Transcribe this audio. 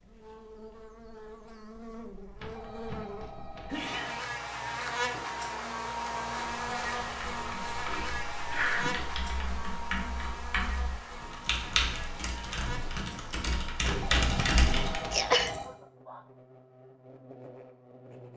(no speech)